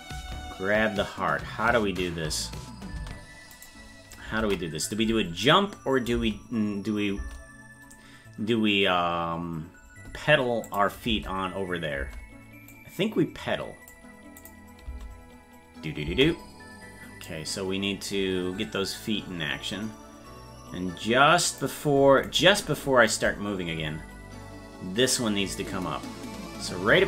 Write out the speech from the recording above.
Grab the heart. How do we do this? How do we do this? Do we do a jump or do we pedal our feet on over there? I think we pedal. Do. Okay, so we need to get those feet in action. And just before I start moving again, this one needs to come up. So right